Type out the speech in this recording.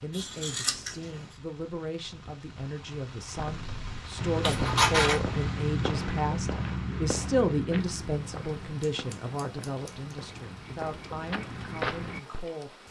In this age of steam, the liberation of the energy of the sun, stored up in coal in ages past, is still the indispensable condition of our developed industry. Without iron, carbon, and coal,